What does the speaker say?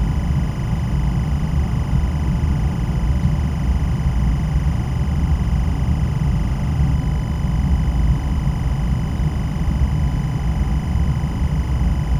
(no speech)